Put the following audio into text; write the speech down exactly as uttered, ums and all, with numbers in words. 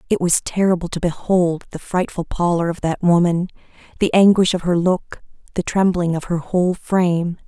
It was terrible to behold the frightful pallor of that woman, the anguish of her look, the trembling of her whole frame.